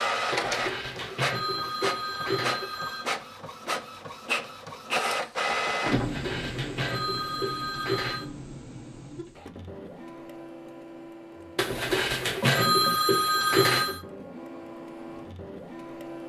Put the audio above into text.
(no speech)